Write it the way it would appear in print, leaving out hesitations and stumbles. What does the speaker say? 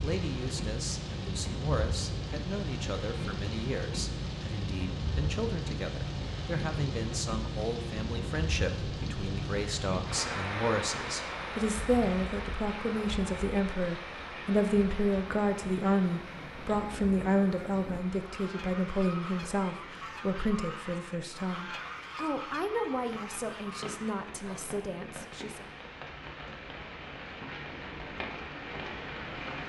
Lady Eustace and Lucy Morris had known each other for many years, and indeed been children together, there having been some old family friendship between the Greystocks and the Morrises. It is there that the proclamations of the Emperor and of the Imperial Guard to the army, brought from the island of Elba and dictated by Napoleon himself, were printed for the first time. "Oh, I know why you're so anxious not to miss the dance," she said.